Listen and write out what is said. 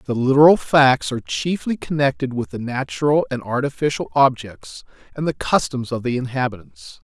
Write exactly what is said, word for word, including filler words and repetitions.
The literal facts are chiefly connected with the natural and artificial objects and the customs of the inhabitants.